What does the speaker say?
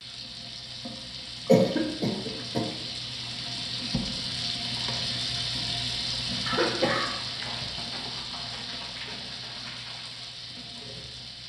(no speech)